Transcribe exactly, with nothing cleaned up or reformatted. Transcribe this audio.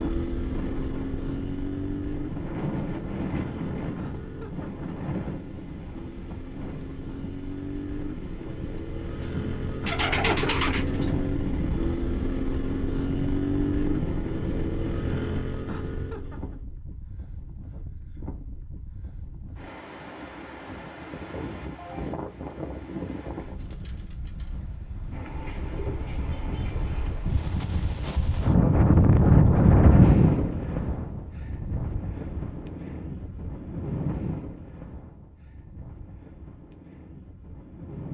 (no speech)